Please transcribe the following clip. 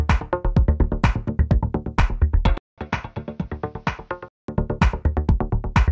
(no speech)